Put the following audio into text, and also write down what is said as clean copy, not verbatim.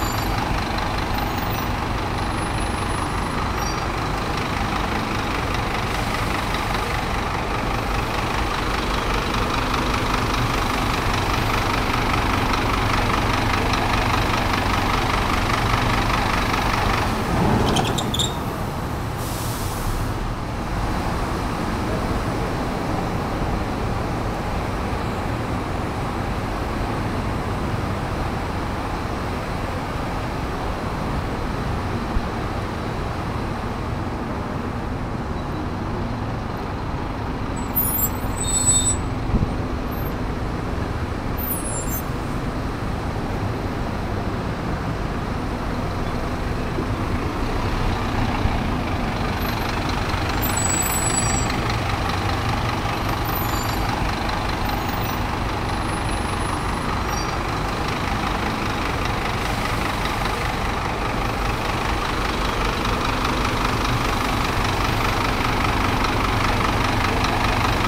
(no speech)